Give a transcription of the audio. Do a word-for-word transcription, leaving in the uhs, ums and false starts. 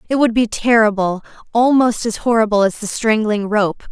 It would be terrible, almost as horrible as the strangling rope,